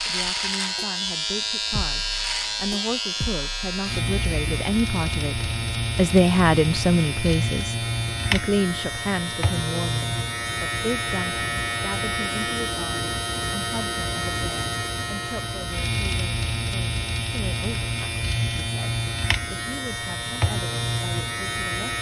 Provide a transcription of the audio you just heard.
The afternoon sun had baked it hard, and the horses' hooves had not obliterated any part of it, as they had in so many places. McLean shook hands with him warmly, but big Duncan gathered him into his arms and hugged him as a bear, and choked over a few words of praise. "Think it over, he said. If you would have some evidence by which they could arrest